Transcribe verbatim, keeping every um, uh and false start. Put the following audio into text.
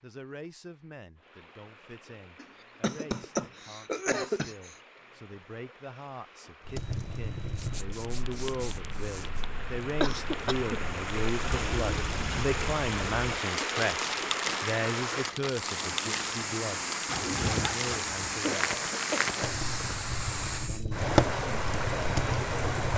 There's a race of men that don't fit in, a race that can't stay still. So they break the hearts of kith and kin. They roam the world at will. They range the field and they rove the flood. And they climb the mountain's crest. Theirs is the curse of the gypsy blood that turns north and to west.